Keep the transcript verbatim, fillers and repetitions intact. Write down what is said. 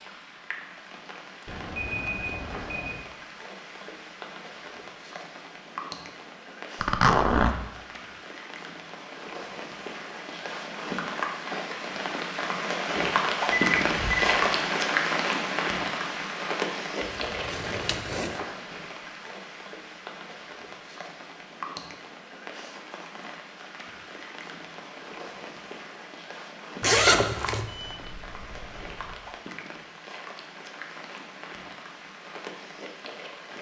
(no speech)